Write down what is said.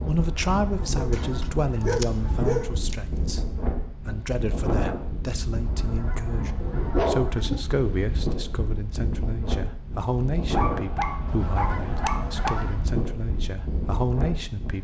one of a tribe of savages dwelling beyond the financial straits and dreaded for their desolating incursion. So to Scovius, discovered in Central Asia, a whole nation of people who hibernate, discovered in Central Asia, a whole nation of people